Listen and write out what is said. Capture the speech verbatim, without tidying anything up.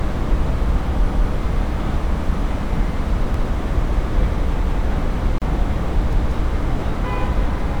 (no speech)